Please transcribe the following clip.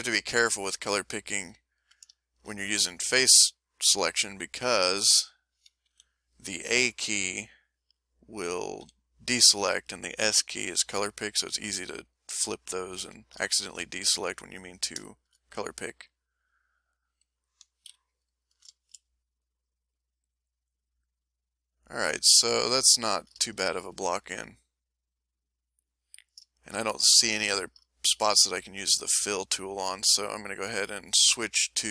to be careful with color picking when you're using face selection, because the A key will deselect and the S key is color pick, so it's easy to flip those and accidentally deselect when you mean to color pick. Alright, so that's not too bad of a block in. And I don't see any other spots that I can use the fill tool on, so I'm going to go ahead and switch to